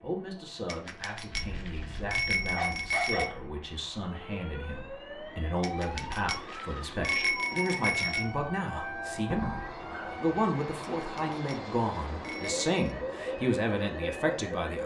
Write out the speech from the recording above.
Old Mr. Suggs ascertained the exact amount of silver which his son handed him in an old leathern pouch for inspection. There's my champion bug now. See him? The one with the fourth hind leg gone. The same. He was evidently affected by the